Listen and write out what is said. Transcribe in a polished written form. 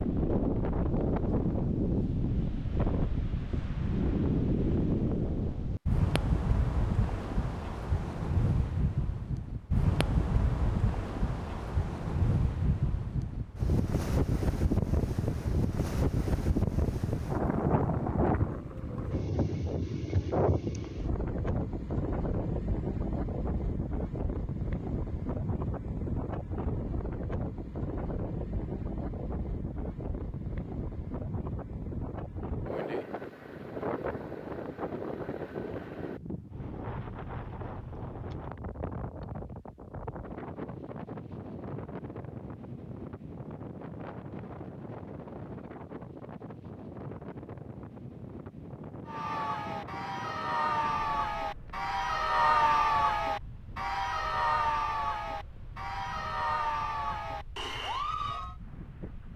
(no speech)